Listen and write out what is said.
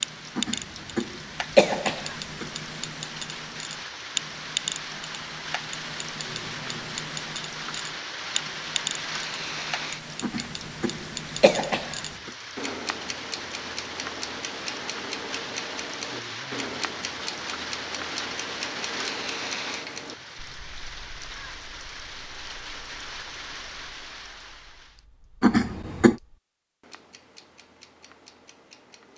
(no speech)